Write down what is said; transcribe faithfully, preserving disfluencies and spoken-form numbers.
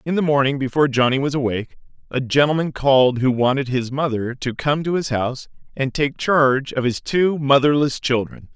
In the morning, before Johnny was awake, a gentleman called who wanted his mother to come to his house and take charge of his two motherless children.